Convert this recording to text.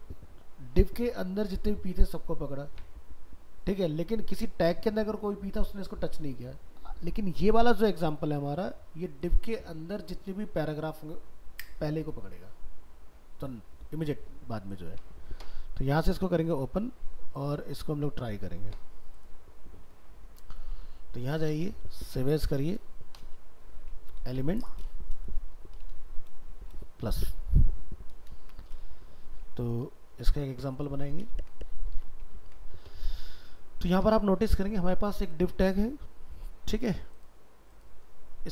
Div के अंदर जितने भी पी थे सबको पकड़ा, ठीक है, लेकिन किसी टैग के अंदर अगर कोई पी था उसने इसको टच नहीं किया। लेकिन ये वाला जो एग्जांपल है हमारा, ये डिव के अंदर जितने भी पैराग्राफ होंगे पहले को पकड़ेगा, तो इमीडिएट बाद में जो है। तो यहाँ से इसको करेंगे ओपन और इसको हम लोग ट्राई करेंगे। तो यहाँ जाइए, सेव एज करिए, एलिमेंट प्लस, तो इसका एक एग्जांपल बनाएंगे। तो यहाँ पर आप नोटिस करेंगे हमारे पास एक डिव टैग है, ठीक है,